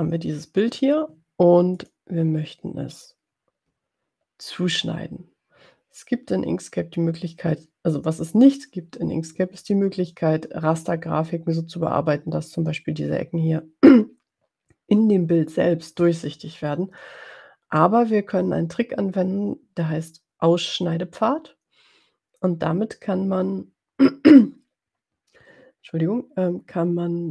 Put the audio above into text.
haben wir dieses Bild hier und wir möchten es zuschneiden. Es gibt in Inkscape die Möglichkeit, also was es nicht gibt in Inkscape, ist die Möglichkeit, Rastergrafiken so zu bearbeiten, dass zum Beispiel diese Ecken hier in dem Bild selbst durchsichtig werden. Aber wir können einen Trick anwenden, der heißt Ausschneidepfad. Und damit kann man, kann man